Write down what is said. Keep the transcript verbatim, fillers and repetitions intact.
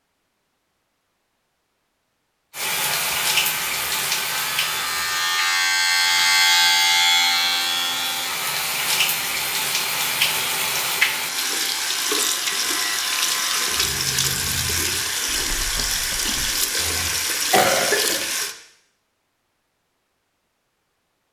(no speech)